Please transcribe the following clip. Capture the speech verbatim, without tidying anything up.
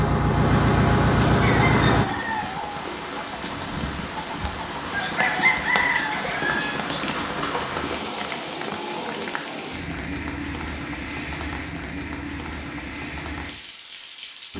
(no speech)